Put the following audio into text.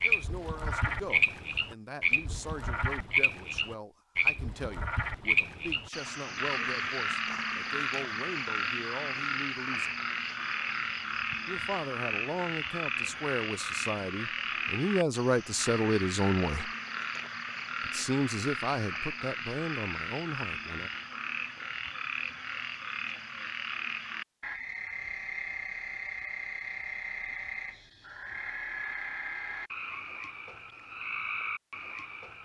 There was nowhere else to go, and that new Sergeant rode devilish. Well, I can tell you, with a big chestnut well-bred horse that gave old Rainbow here all he knew to lose. Your father had a long account to square with society, and he has a right to settle it his own way. It seems as if I had put that brand on my own heart when I...